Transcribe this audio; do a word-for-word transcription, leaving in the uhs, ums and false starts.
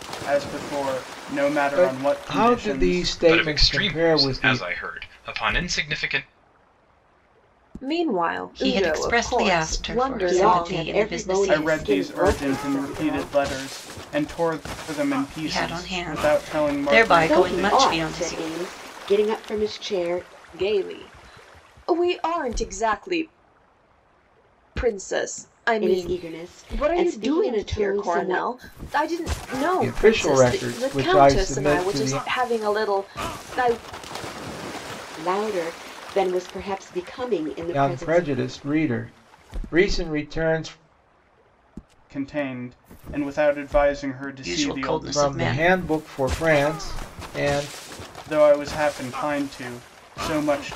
as before, no matter but on what conditions. How do these statements compare with as the... I heard, upon insignificant... Meanwhile, he Udo, had expressly asked her for sympathy in the business. I read these urgent and repeated letters, and tore them in pieces he had on hand, without telling Margaret. Thereby going much beyond his youth. Getting up from his chair gaily. We aren't exactly... Princess, I mean... In his eagerness. What are you doing here, Coronel? I didn't know, the official Princess. Records, the, the which Countess I and I were just the... having a little... I... Louder than was perhaps becoming in the young prejudiced reader. Recent returns contained, and without advising her to see the oldest from the handbook for France, and though I was half inclined to, so much